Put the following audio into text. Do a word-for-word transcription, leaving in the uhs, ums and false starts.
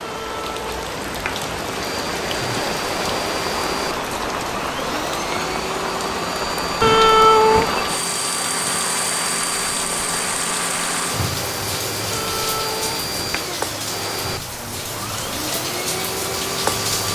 (no speech)